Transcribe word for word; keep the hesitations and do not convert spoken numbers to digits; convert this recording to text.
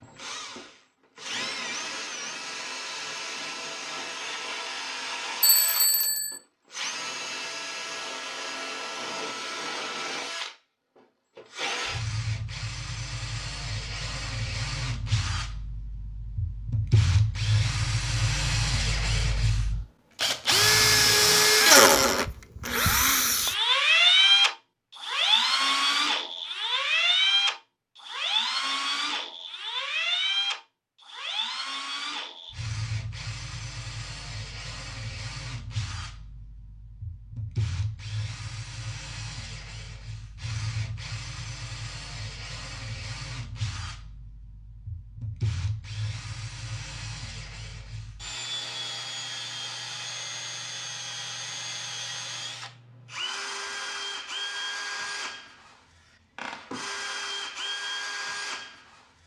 (no speech)